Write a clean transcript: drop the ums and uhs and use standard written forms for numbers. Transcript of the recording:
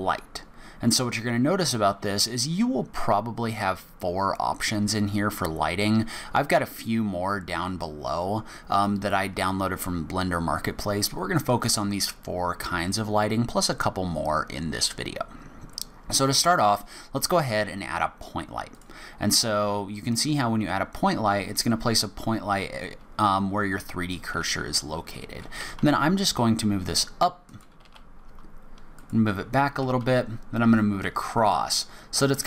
light. And so what you're going to notice about this is you will probably have 4 options in here for lighting. I've got a few more down below that I downloaded from Blender Marketplace, but we're going to focus on these 4 kinds of lighting plus a couple more in this video. So to start off, let's go ahead and add a point light. And so you can see how when you add a point light, it's going to place a point light where your 3D cursor is located. And then I'm just going to move this up, move it back a little bit, then I'm going to move it across so that it's